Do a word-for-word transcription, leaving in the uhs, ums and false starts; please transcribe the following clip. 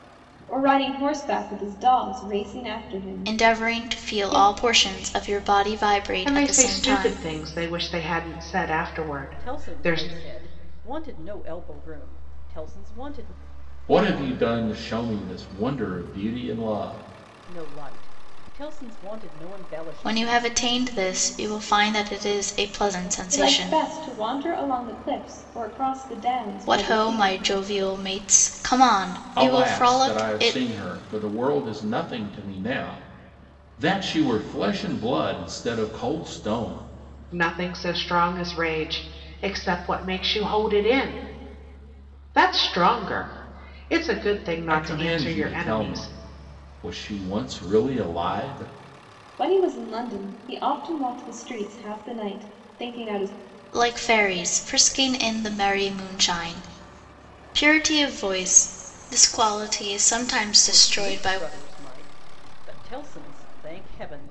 or riding horseback with his dogs racing after him. Endeavoring to feel all portions of your body vibrate at the same time. And they say stupid things they wish they hadn't said afterward. Telson There's... said, wanted no elbow room. Telson's wanted. What have you done to show me this wonder of beauty and love? No light. Telson's wanted no embellishment. When you have attained this, you will find that it is a pleasant sensation. He likes best to wander along the cliffs or across the downs. What ho, my jovial mates! Come on, we will frolic. That I have it... seen her, for the world is nothing to me now. That she were flesh and blood instead of cold stone. Nothing so strong as rage, except what makes you hold it in. That's stronger. It's a good thing not to answer your enemies. Was she once really alive? When he was in London, he often walked the streets half the night, thinking out his... Like fairies, frisking in the merry moonshine. Purity of voice. This quality is sometimes destroyed by... But Telson's, thank heaven,